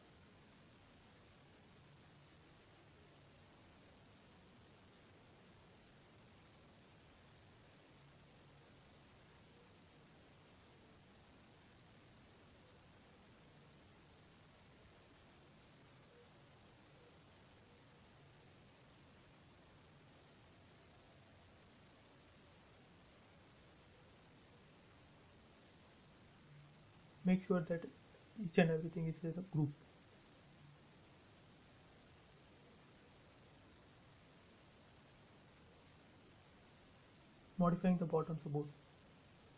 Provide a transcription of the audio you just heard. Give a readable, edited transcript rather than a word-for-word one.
Make sure that each and everything is in a group. Modifying the bottom support.